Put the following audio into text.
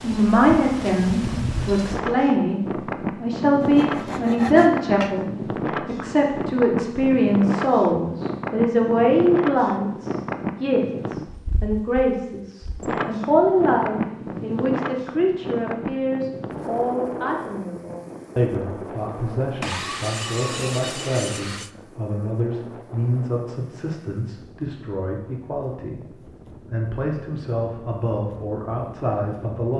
In my attempt to explain it, I shall be an Intel chapel, except to experience souls. There is a way in lights, gifts, and graces, a holy life in which the creature appears all admirable. Labour, not possession, not growth or like strategy, but another's means of subsistence destroy equality, and placed himself above or outside of the law.